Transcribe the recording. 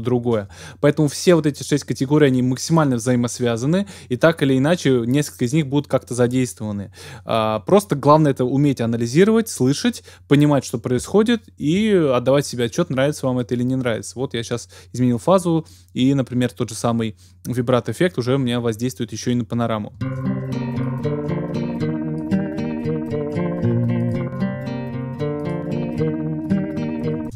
другое. Поэтому все вот эти 6 категорий, они максимально взаимосвязаны, и так или иначе несколько из них будут как-то задействованы. Просто главное это уметь анализировать, слышать, понимать, что происходит, и отдавать себе отчет, нравится вам это или не нравится. Вот я сейчас изменил фазу, и, например, тот же самый вибрато-эффект уже у меня воздействует еще и на панораму.